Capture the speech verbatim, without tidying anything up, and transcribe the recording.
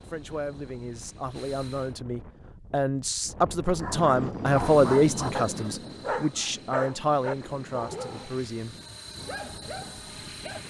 French way of living is utterly unknown to me, and up to the present time I have followed the Eastern customs, which are entirely in contrast to the Parisian.